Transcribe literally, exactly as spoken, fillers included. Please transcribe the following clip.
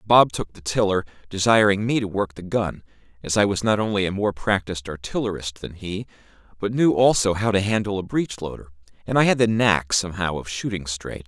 Bob took the tiller, desiring me to work the gun, as I was not only a more practiced artillerist than he, but knew also how to handle a breech-loader, and I had the knack somehow of shooting straight.